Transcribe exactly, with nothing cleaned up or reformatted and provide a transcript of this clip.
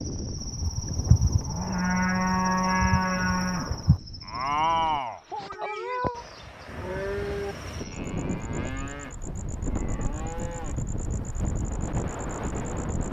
(no speech)